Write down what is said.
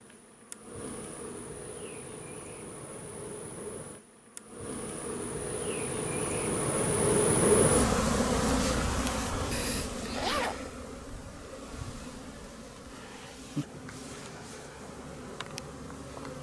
(no speech)